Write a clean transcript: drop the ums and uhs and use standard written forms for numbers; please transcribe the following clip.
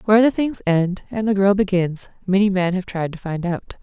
Where the things end and the girl begins, many men have tried to find out.